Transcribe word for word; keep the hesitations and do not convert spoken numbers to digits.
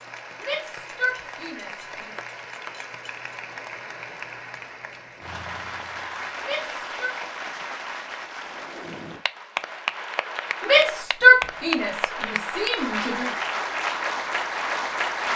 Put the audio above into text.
Mister Chemist. Mister Mister Penis, you seem to be...